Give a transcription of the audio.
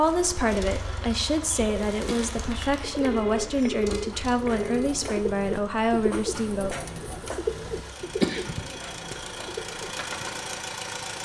All this part of it, I should say that it was the perfection of a western journey to travel in early spring by an Ohio River steamboat.